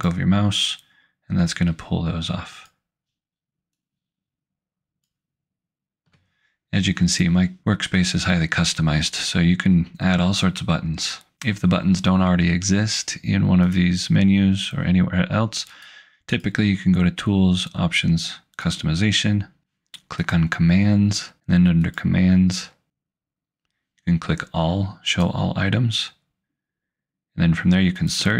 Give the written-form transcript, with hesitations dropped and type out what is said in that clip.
of your mouse, and that's going to pull those off. As you can see, my workspace is highly customized, so you can add all sorts of buttons. If the buttons don't already exist in one of these menus or anywhere else, typically you can go to Tools, Options, Customization, click on Commands, and then under Commands, you can click All, Show All Items. And then from there you can search.